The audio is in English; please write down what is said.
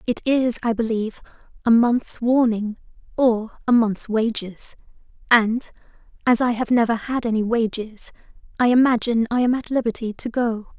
It is, I believe, a month's warning, or a month's wages, and, as I have never had any wages, I imagine I am at liberty to go.